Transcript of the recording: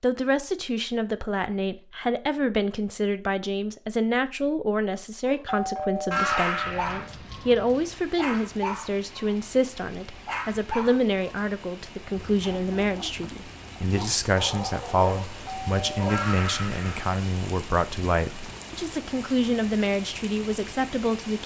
though the restitution of the Palatinate had ever been considered by James as a natural or necessary consequence of the Spanish alliance, he had always forbidden his ministers to insist on it as a preliminary article to the conclusion of the marriage treaty. In the discussions that followed, much indignation and economy were brought to light. As much as the conclusion of the marriage treaty was acceptable to the